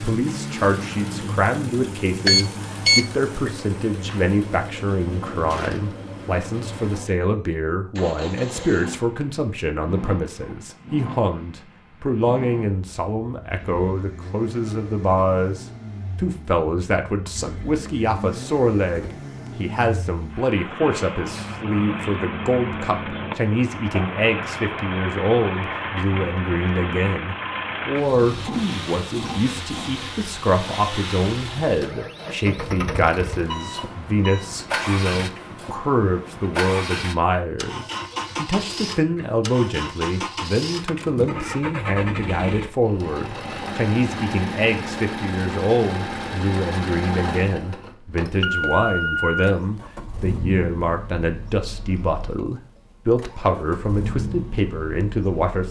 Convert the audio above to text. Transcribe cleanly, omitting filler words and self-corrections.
Police charge sheets crammed with cases with their percentage manufacturing crime. Licensed for the sale of beer, wine, and spirits for consumption on the premises. He hummed, prolonging in solemn echo the closes of the bars. 2 fellows that would suck whiskey off a sore leg. He has some bloody horse up his sleeve for the Gold Cup. Chinese eating eggs 50 years old, blue and green again. Or who was it used to eat the scruff off his own head? Shapely goddesses, Venus, Juno, curves the world admires. He touched the thin elbow gently, then took the limp seam hand to guide it forward. Chinese eating eggs 50 years old, blue and green again. Vintage wine for them, the year marked on a dusty bottle. Built powder from a twisted paper into the water